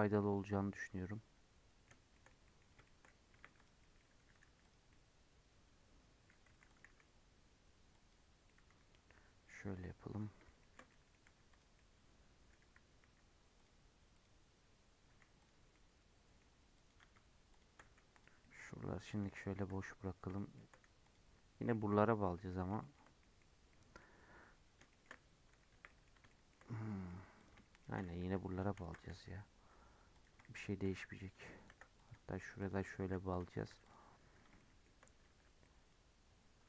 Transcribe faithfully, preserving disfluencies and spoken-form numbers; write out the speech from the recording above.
faydalı olacağını düşünüyorum. Şöyle yapalım. Şuralar şimdilik şöyle boş bırakalım. Yine buralara bağlayacağız ama. Hmm. Aynen yine buralara bağlayacağız ya. Bir şey değişmeyecek. Hatta şurada şöyle bağlayacağız.